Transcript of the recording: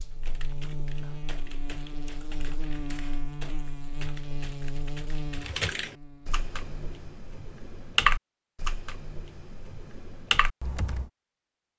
(no speech)